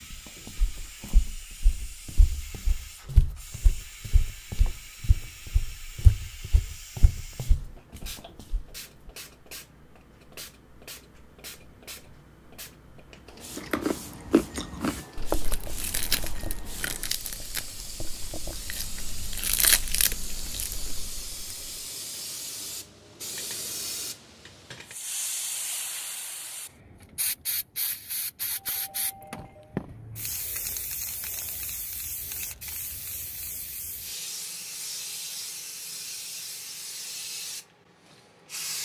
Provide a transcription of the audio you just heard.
(no speech)